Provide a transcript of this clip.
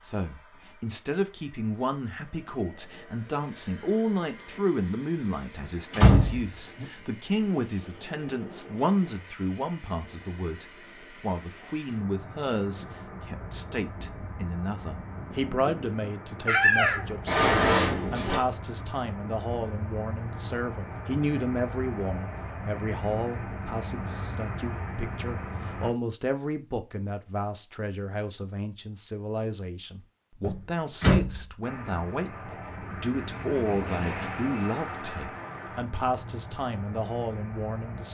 So, instead of keeping one happy court and dancing all night through in the moonlight as is fairies' use, the king with his attendants wandered through one part of the wood, while the queen with hers kept state in another. He bribed a maid to take the message upstairs, and passed his time in the hall in warning the servant. He knew them every one, every hall, passage, statue, picture, almost every book in that vast treasure house of ancient civilization. What thou seest when thou wake, do it for thy true love take. And passed his time in the hall in warning the